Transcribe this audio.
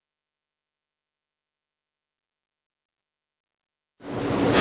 (no speech)